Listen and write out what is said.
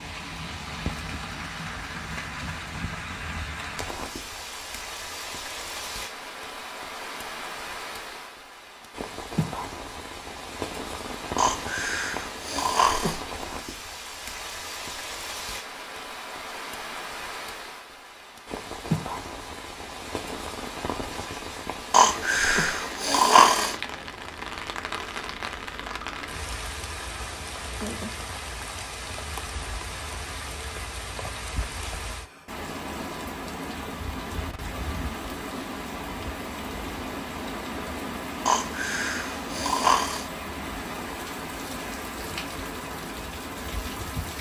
(no speech)